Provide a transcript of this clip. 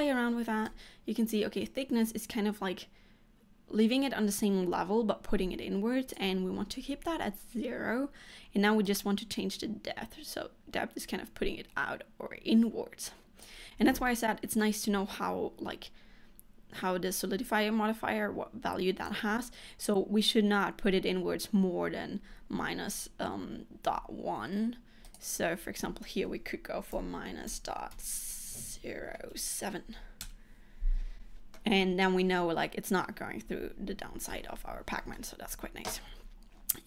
around with that, you can see, okay, thickness is kind of like leaving it on the same level but putting it inwards, and we want to keep that at 0. And now we just want to change the depth, so depth is kind of putting it out or inwards. And that's why I said it's nice to know how the solidifier modifier, what value that has. So we should not put it inwards more than minus 0.1. So for example here we could go for minus 0.07. And then we know like it's not going through the downside of our pacman, so that's quite nice.